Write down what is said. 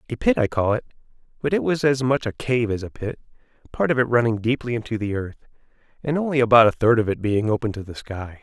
A pit, I call it, but it was as much a cave as a pit, part of it running deeply into the earth, and only about a third of it being open to the sky.